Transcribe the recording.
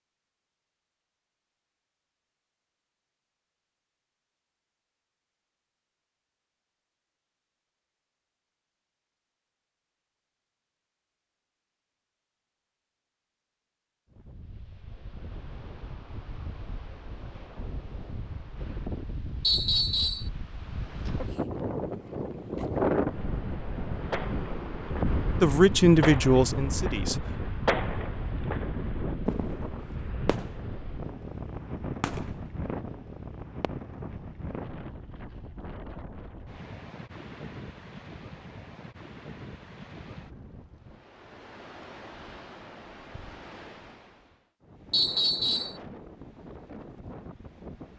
Of rich individuals in cities.